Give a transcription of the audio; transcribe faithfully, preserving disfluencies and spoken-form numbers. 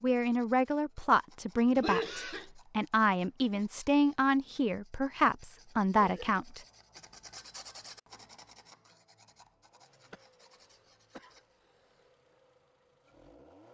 We are in a regular plot to bring it about, and I am even staying on here, perhaps, on that account.